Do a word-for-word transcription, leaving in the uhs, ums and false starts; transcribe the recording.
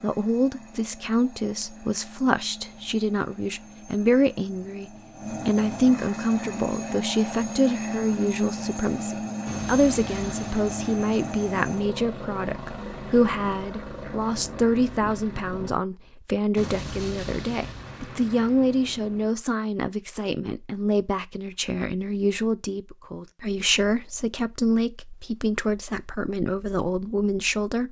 The old Viscountess was flushed, she did not rouge, and very angry, and I think uncomfortable, though she affected her usual supremacy. Others again supposed he might be that Major Craddock who had lost thirty thousand pounds on Vanderdecken the other day. But the young lady showed no sign of excitement and lay back in her chair in her usual deep, cold. "Are you sure?" said Captain Lake, peeping towards that apartment over the old woman's shoulder.